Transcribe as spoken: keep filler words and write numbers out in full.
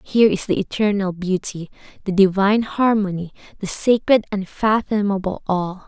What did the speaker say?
Here is the eternal beauty, the divine harmony, the sacred and unfathomable awe.